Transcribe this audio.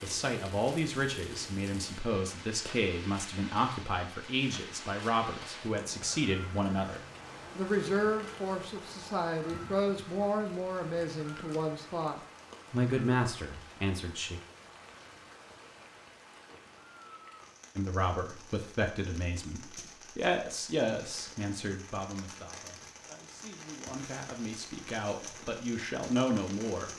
The sight of all these riches made him suppose that this cave must have been occupied for ages by robbers who had succeeded one another. The reserved force of society grows more and more amazing to one's thought. My good master, answered she. And the robber, with affected amazement. Yes, yes, answered Baba Mustapha. I see you unto have me speak out, but you shall know no more.